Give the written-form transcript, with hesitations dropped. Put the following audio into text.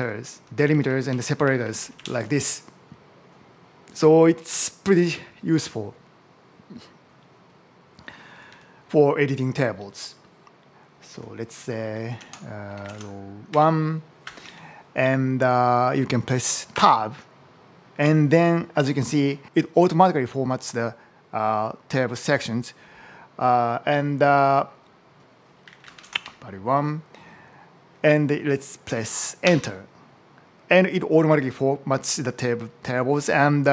delimiters and separators like this. So it's pretty useful for editing tables. So let's say row 1, and you can press tab, and then as you can see, it automatically formats the table sections, and body 1, and let's press enter, and it automatically formats the tables, and